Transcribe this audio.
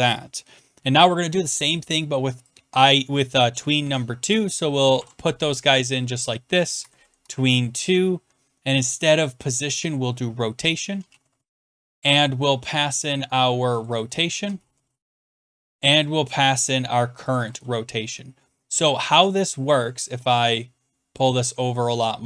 that. And now we're going to do the same thing, but with tween number 2. So we'll put those guys in just like this, tween 2, and instead of position, we'll do rotation, and we'll pass in our rotation, and we'll pass in our current rotation. So how this works, if I pull this over a lot